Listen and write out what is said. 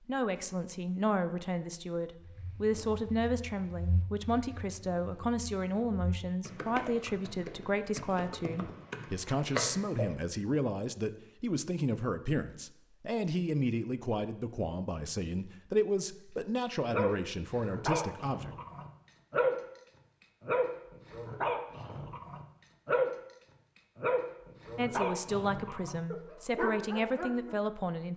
"No, Excellency, no," returned the steward, with a sort of nervous trembling, which Monte Cristo, a connoisseur in all emotions, quietly attributed to great disquietude. His conscience smote him as he realized that he was thinking of her appearance, and he immediately quieted the qualm by saying that it was but natural admiration for an artistic object. Nancy was still like a prism, separating everything that fell upon it into